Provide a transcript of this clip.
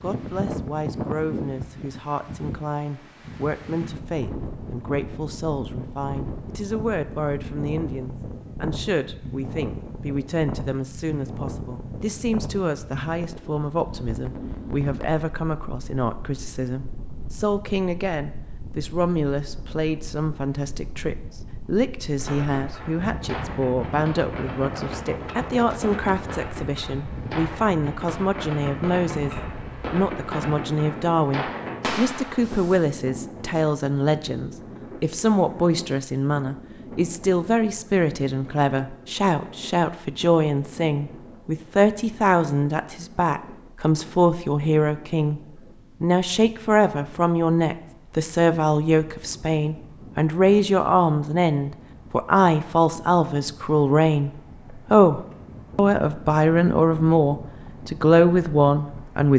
God bless wise groveners whose hearts incline workmen to faith, and grateful souls refine. It is a word borrowed from the Indians, and should, we think, be returned to them as soon as possible. This seems to us the highest form of optimism we have ever come across in art criticism. Sol King again, this Romulus played some fantastic tricks. Lictors he had, who hatchets bore, bound up with rods of stick. At the Arts and Crafts exhibition, we find the cosmogony of Moses, not the cosmogony of Darwin. Mr. Cooper Willis's Tales and Legends, if somewhat boisterous in manner, is still very spirited and clever. Shout, shout for joy and sing, with 30,000 at his back comes forth your hero king. Now shake forever from your neck the servile yoke of Spain, and raise your arms and end for I false Alva's cruel reign. Oh, power of Byron or of Moore, to glow with one and with